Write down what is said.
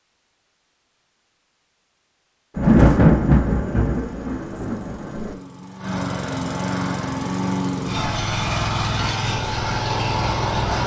(no speech)